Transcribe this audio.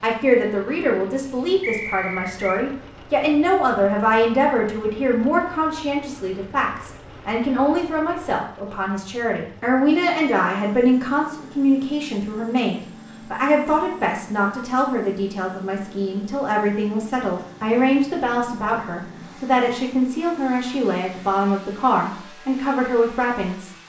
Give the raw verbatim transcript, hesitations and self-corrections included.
I fear that the reader will disbelieve this part of my story, yet in no other have I endeavoured to adhere more conscientiously to facts, and can only throw myself upon his charity. Arowhena and I had been in constant communication through her maid, but I had thought it best not to tell her the details of my scheme till everything was settled. I arranged the ballast about her, so that it should conceal her as she lay at the bottom of the car, and covered her with wrappings.